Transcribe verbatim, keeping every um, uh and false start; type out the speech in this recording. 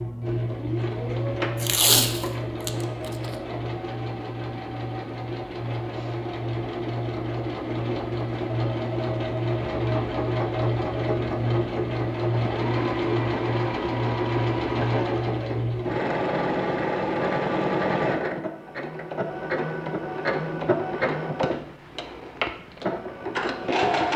(no speech)